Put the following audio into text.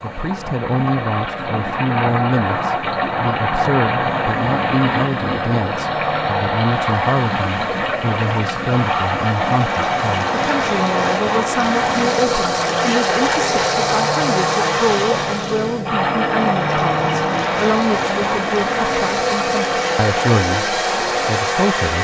The priest had only watched for a few long minutes the absurd but not inelegant dance of the amateur harlequin over his splendidly unconscious head. The country, moreover, was somewhat more open, and was intersected by hundreds of broad and well-beaten animal paths, along which we could walk upright and comfortably. I assure you, for the sake of it,